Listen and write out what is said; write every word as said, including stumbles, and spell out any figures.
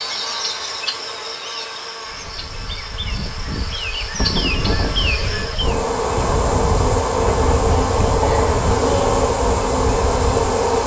(no speech)